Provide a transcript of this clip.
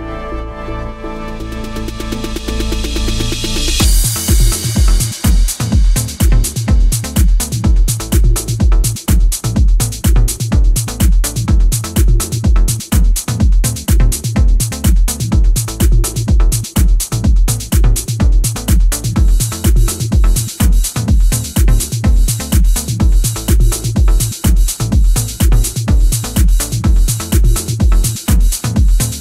(no speech)